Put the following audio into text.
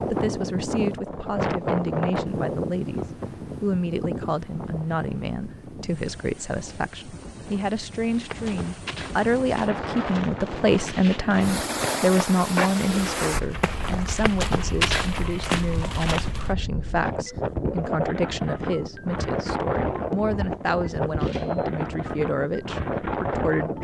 but this was received with positive indignation by the ladies, who immediately called him a naughty man, to his great satisfaction. He had a strange dream, utterly out of keeping with the place and the time. There was not one in his favor, and some witnesses introduced new, almost crushing facts in contradiction of his, Mitya's, story. More than 1,000 went on him, Dmitri Fyodorovich retorted